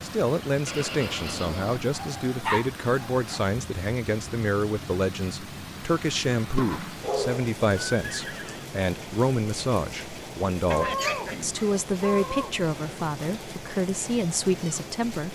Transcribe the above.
Still, it lends distinction somehow, just as do the faded cardboard signs that hang against the mirror with the legends Turkish shampoo, 75 cents, and Roman massage, $1. Stu was the very picture of her father for courtesy and sweetness of temper.